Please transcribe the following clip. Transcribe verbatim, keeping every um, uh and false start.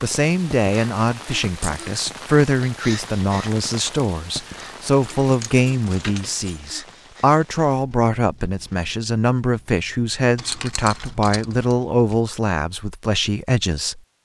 The same day, an odd fishing practice further increased the Nautilus's stores, so full of game were these seas. Our trawl brought up in its meshes a number of fish whose heads were topped by little oval slabs with fleshy edges.